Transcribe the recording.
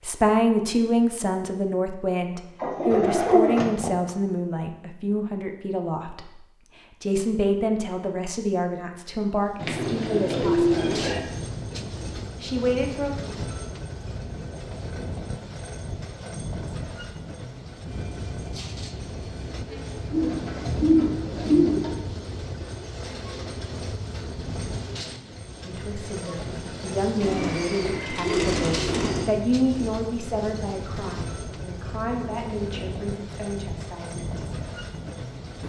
spying the two-winged sons of the north wind, who were disporting themselves in the moonlight a few 100 feet aloft. Jason bade them tell the rest of the Argonauts to embark as speedily as possible. She waited for a young man waited with captive that union can only be severed by a crime, and a crime of that nature brings its own chastisement.